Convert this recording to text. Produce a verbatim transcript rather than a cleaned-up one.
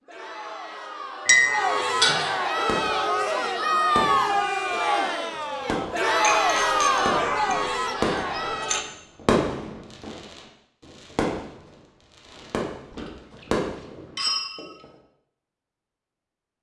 (no speech)